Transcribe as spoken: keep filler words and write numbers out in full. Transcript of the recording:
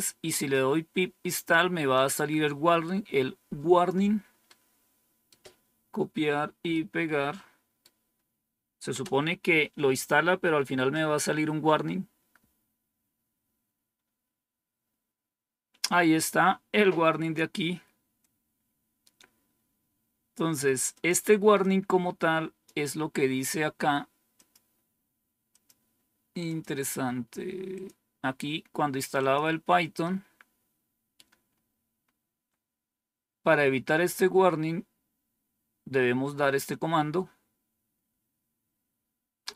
y si le doy pip install me va a salir el warning, el warning. Copiar y pegar. Se supone que lo instala, pero al final me va a salir un warning. Ahí está el warning de aquí. Entonces, este warning como tal es lo que dice acá. Interesante. Aquí cuando instalaba el Python, para evitar este warning debemos dar este comando.